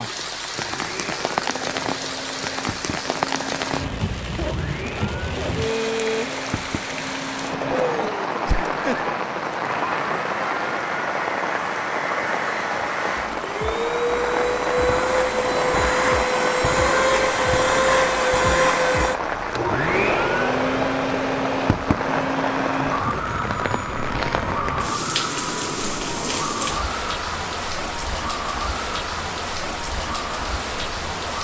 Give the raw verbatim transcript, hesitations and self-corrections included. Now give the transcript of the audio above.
(no speech)